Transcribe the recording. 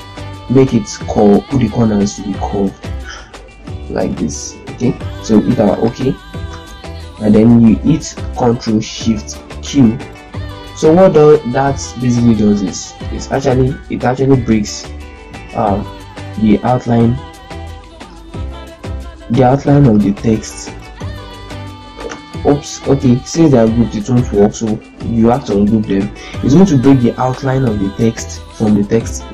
make it curve, put the corners to be curved like this. Okay, so hit our OK, and then you hit Ctrl+Shift+Q. So what that basically does is it actually breaks the outline of the text. Oops, okay, since they are grouped, it won't work, so you have to ungroup them. It's going to break the outline of the text from the text